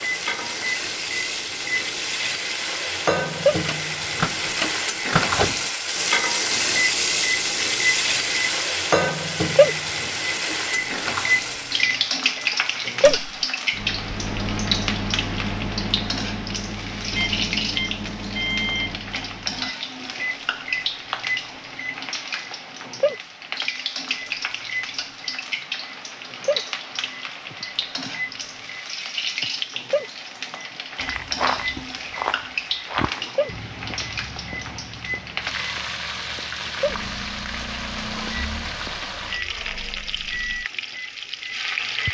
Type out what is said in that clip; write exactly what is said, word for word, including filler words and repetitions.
(no speech)